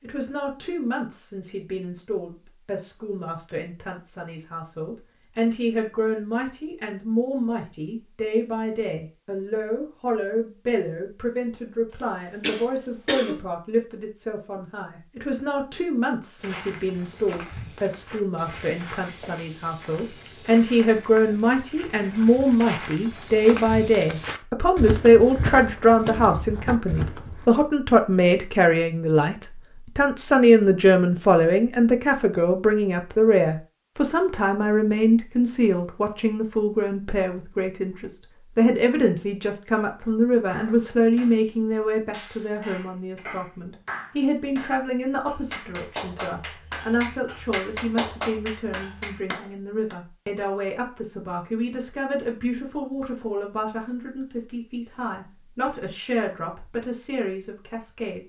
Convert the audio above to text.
It was now 2 months since he had been installed as schoolmaster in Tant Sannie's household, and he had grown mighty and more mighty day by day. A low, hollow bellow prevented reply, and the voice of Bonaparte lifted itself on high. It was now 2 months since he had been installed as schoolmaster in Tant Sannie's household, and he had grown mighty and more mighty day by day. Upon this they all trudged round the house in company, the Hottentot maid carrying the light, Tant Sannie and the German following, and the Kaffer girl bringing up the rear. For some time I remained concealed, watching the full-grown pair with great interest. They had evidently just come up from the river, and were slowly making their way back to their home on the escarpment. He had been travelling in the opposite direction to us, and I felt sure that he must have been returning from drinking in the river. Made our way up the Sabaki, we discovered a beautiful waterfall about 150 feet high, not a sheer drop, but a series of cascades.